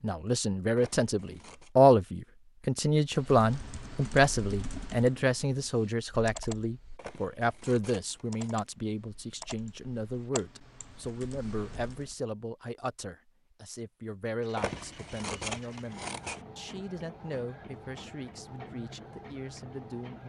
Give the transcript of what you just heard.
Now listen very attentively, all of you. Continue your plan impressively and addressing the soldiers collectively, for after this we may not be able to exchange another word. So remember every syllable I utter, as if your very lives depended on your memory. She did not know if her shrieks would reach the ears of the doomed